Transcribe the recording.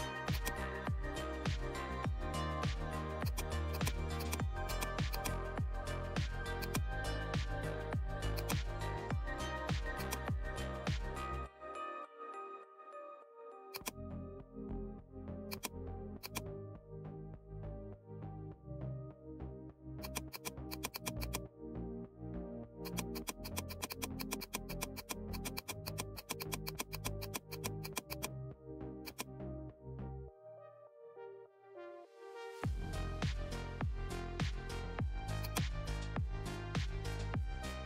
(no speech)